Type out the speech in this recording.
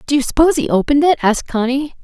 Do you suppose he opened it? Asked Connie.